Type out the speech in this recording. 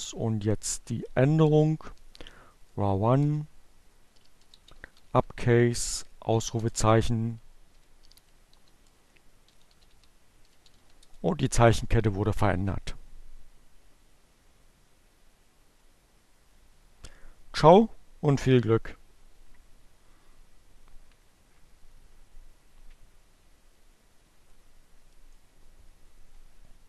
Und jetzt die Änderung var1 Upcase Ausrufezeichen. Und die Zeichenkette wurde verändert. Ciao und viel Glück!